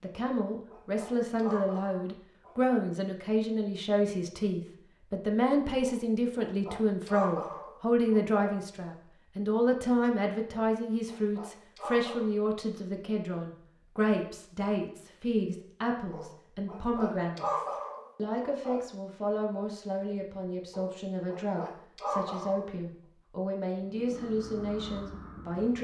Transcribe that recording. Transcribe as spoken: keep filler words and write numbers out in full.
The camel, restless under the load, groans and occasionally shows his teeth, but the man paces indifferently to and fro, holding the driving strap, and all the time advertising his fruits fresh from the orchards of the Kedron, grapes, dates, figs, apples, and pomegranates. Like effects will follow more slowly upon the absorption of a drug, such as opium, or we may induce hallucinations by introducing